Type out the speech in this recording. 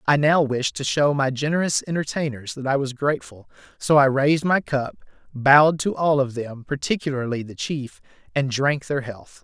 I now wished to show my generous entertainers that I was grateful, so I raised my cup, bowed to all of them, particularly the chief, and drank their health.